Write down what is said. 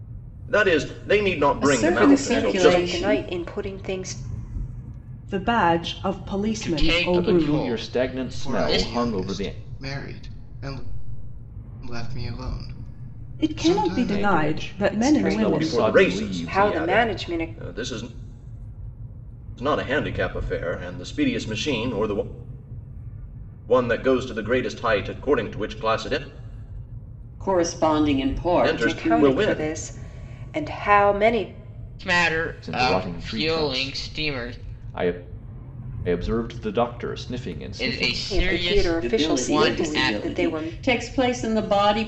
That is, they need not bring them out until just in putting things. The badge of policeman. A peculiar stagnant smell hung over the. Married and left me alone. It cannot be denied that men and women. How the management. This is not a handicap affair, and the speediest machine, or the one that goes to the greatest height according to which class it is, corresponding in part, will win. For this, and how many matter of fueling steamers. I observed the doctor sniffing and sniffing. Is a serious computer official that they were takes place in the body